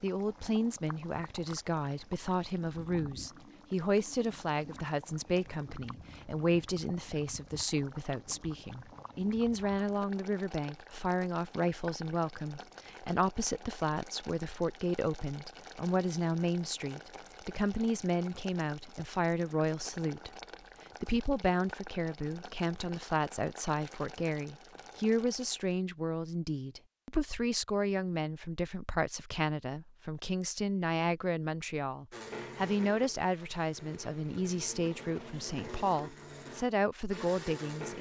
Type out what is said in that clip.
The old plainsman who acted as guide bethought him of a ruse. He hoisted a flag of the Hudson's Bay Company and waved it in the face of the Sioux without speaking. Indians ran along the riverbank, firing off rifles in welcome, and opposite the flats, where the fort gate opened, on what is now Main Street, the company's men came out and fired a royal salute. The people bound for Caribou camped on the flats outside Fort Garry. Here was a strange world indeed. A group of 70 young men from different parts of Canada, from Kingston, Niagara, and Montreal, having noticed advertisements of an easy stage route from St. Paul, set out for the gold diggings